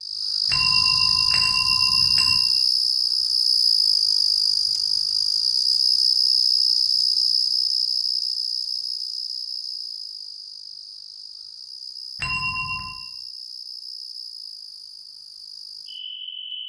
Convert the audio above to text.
(no speech)